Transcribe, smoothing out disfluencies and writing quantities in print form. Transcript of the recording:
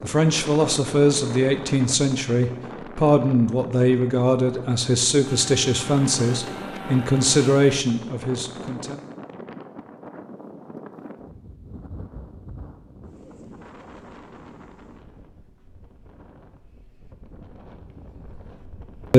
The French philosophers of the 18th century pardoned what they regarded as his superstitious fancies in consideration of his contempt.